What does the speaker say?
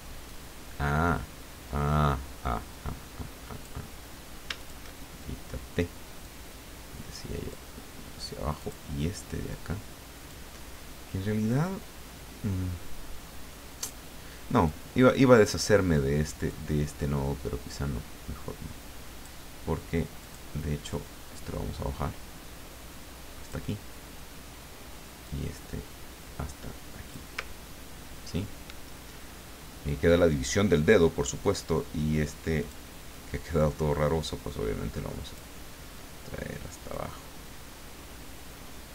Ahorita T, decía yo, hacia abajo, y este de acá. En realidad, no, iba a deshacerme de este nodo, pero quizá no, mejor no. Porque, de hecho, esto lo vamos a bajar hasta aquí. Y este hasta aquí. ¿Sí? Y queda la división del dedo, por supuesto. Y este que ha quedado todo raroso, pues obviamente lo vamos a traer hasta abajo.